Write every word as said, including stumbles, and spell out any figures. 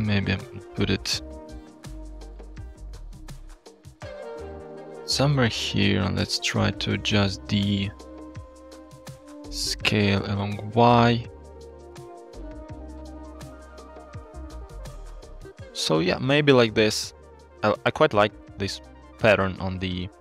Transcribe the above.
Maybe I can put it somewhere here, and let's try to adjust the scale along Y. So yeah, maybe like this. I, I quite like this pattern on the